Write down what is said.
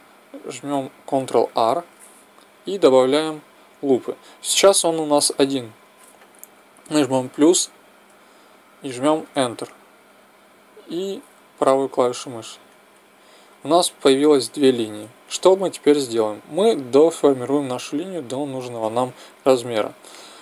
жмем Ctrl-R и добавляем лупы. Сейчас он у нас один. Нажмем плюс и жмем Enter. И правую клавишу мыши. У нас появилось две линии. Что мы теперь сделаем? Мы доформируем нашу линию до нужного нам размера.